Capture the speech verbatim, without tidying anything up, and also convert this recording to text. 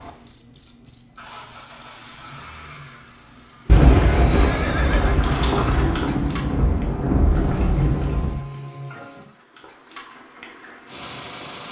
(no speech)